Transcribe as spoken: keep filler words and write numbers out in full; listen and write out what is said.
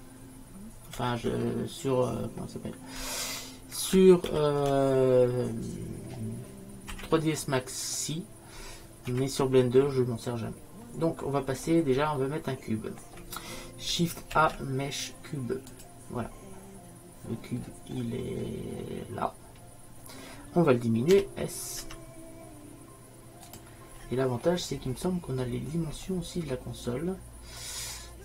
Enfin, je, sur... Euh, comment ça s'appelle sur euh, trois D S Max, si. Mais sur Blender, je m'en sers jamais. Donc, on va passer, déjà, on va mettre un cube. Shift A, Mesh, Cube. Voilà. Le cube, il est là. On va le diminuer, S. Et l'avantage, c'est qu'il me semble qu'on a les dimensions aussi de la console.